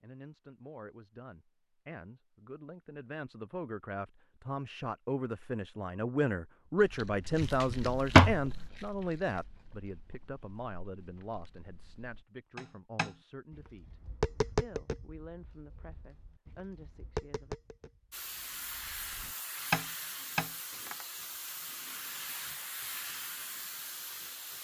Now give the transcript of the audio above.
In an instant more it was done, and, a good length in advance of the Foger craft, Tom shot over the finish line, a winner, richer by $10,000, and not only that, but he had picked up a mile that had been lost and had snatched victory from almost certain defeat. Still, we learned from the preface, under 6 years of